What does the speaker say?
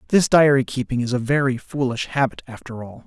This diary keeping is a very foolish habit after all.